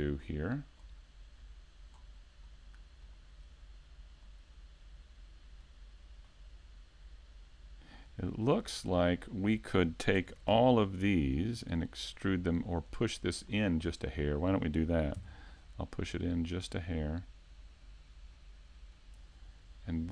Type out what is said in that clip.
do here. It looks like we could take all of these and extrude them, or push this in just a hair. Why don't we do that? I'll push it in just a hair. And